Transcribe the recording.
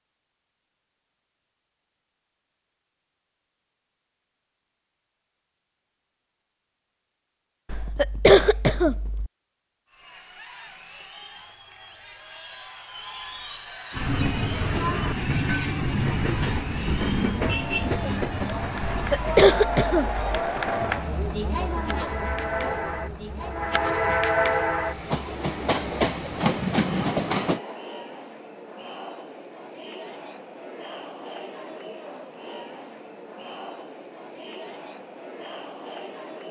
(no speech)